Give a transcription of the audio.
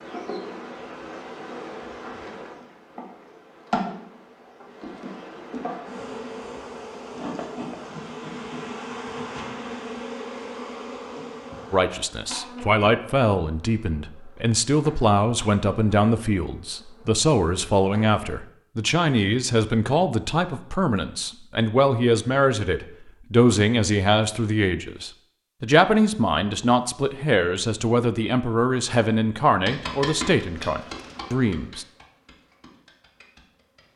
Righteousness. Twilight fell and deepened, and still the plows went up and down the fields, the sowers following after. The Chinese has been called the type of permanence, and well he has merited it, dozing as he has through the ages. The Japanese mind does not split hairs as to whether the emperor is heaven incarnate or the state incarnate. Dreams.